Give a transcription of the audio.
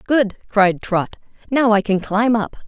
"Good," cried Trot. "Now I can climb up."